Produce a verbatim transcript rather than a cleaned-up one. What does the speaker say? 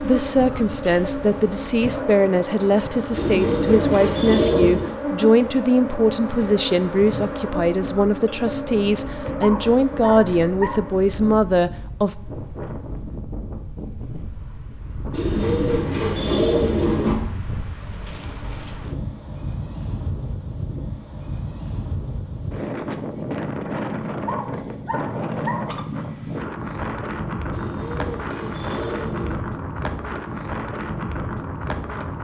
The circumstance that the deceased baronet had left his estates to his wife's nephew, joined to the important position Bruce occupied as one of the trustees and joint guardian with the boy's mother of